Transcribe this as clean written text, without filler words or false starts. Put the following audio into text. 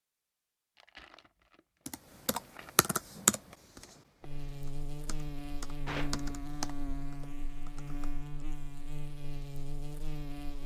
(no speech)